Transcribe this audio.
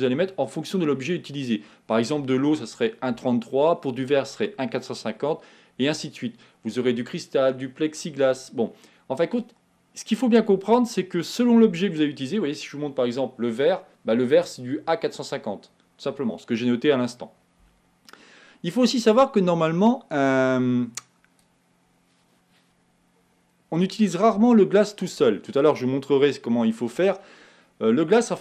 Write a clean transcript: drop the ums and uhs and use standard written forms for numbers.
Vous allez mettre en fonction de l'objet utilisé. Par exemple, de l'eau, ça serait 1,33, pour du verre, ça serait 1,450, et ainsi de suite. Vous aurez du cristal, du plexiglas. Bon, en fin de compte, ce qu'il faut bien comprendre, c'est que selon l'objet que vous avez utilisé, vous voyez, si je vous montre par exemple le verre c'est du A450, tout simplement, ce que j'ai noté à l'instant. Il faut aussi savoir que normalement, on utilise rarement le glace tout seul. Tout à l'heure, je vous montrerai comment il faut faire. Le glace,